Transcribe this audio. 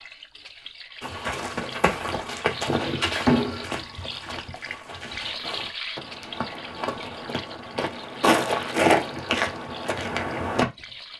(no speech)